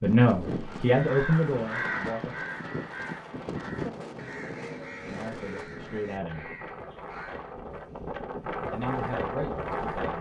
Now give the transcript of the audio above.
But no, he had to open the door, walk up. And Martha looked straight at him. And he would have a right